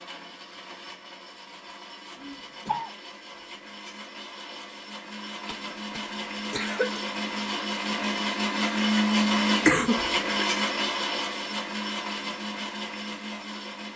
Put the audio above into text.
(no speech)